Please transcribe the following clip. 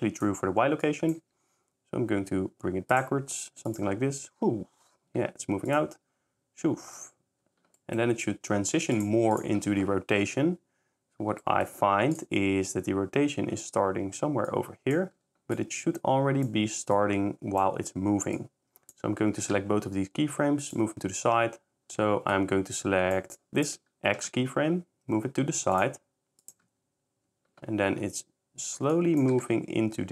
true for the Y location. So I'm going to bring it backwards, something like this. Whew. Yeah, it's moving out. Shoof. And then it should transition more into the rotation. So what I find is that the rotation is starting somewhere over here, but it should already be starting while it's moving. So I'm going to select both of these keyframes, move them to the side. So I'm going to select this X keyframe, move it to the side. And then it's slowly moving into